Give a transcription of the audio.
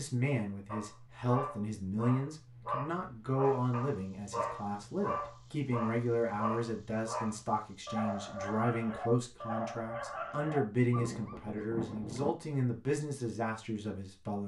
This man, with his health and his millions, could not go on living as his class lived, keeping regular hours at desk and stock exchange, driving close contracts, underbidding his competitors, and exulting in the business disasters of his fellow